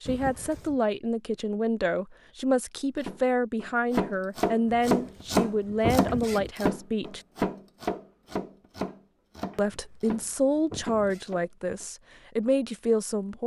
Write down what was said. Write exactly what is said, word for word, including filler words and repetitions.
She had set the light in the kitchen window. She must keep it fair behind her, and then she would land on the lighthouse beach. Left in sole charge like this, it made you feel so important.